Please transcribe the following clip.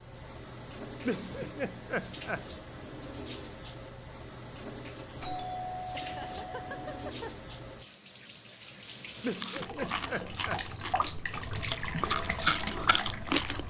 (no speech)